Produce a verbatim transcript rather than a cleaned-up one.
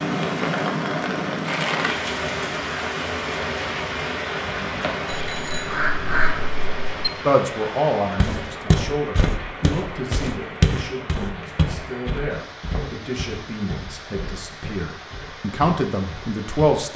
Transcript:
Thuds were all underneath his shoulder. He looked to see that the dish of beans was still there, but the dish of beans had disappeared. He counted them, and the twelve